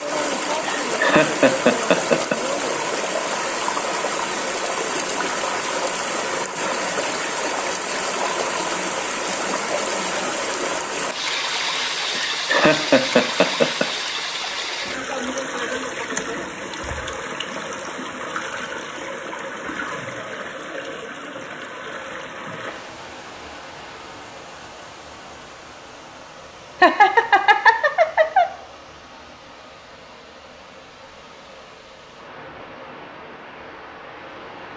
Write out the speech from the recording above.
(no speech)